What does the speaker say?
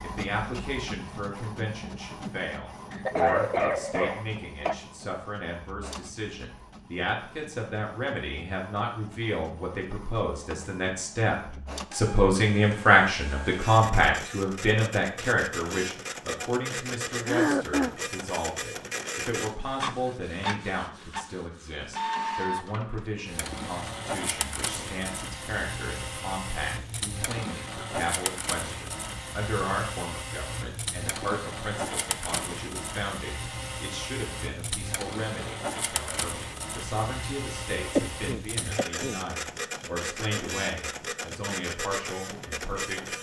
if the application for a convention should fail, or if the state making it should suffer an adverse decision, the advocates of that remedy have not revealed what they proposed as the next step, supposing the infraction of the compact to have been of that character which, according to Mr. Webster, dissolved it. If it were possible that any doubt could still exist, there is one provision in the Constitution which stamps its character as a compact too plainly for cavil of question. Under our form of government, and the cardinal principles upon which it was founded, it should have been a peaceful remedy. The sovereignty of the states has been vehemently denied, or explained away, as only a partial, imperfect,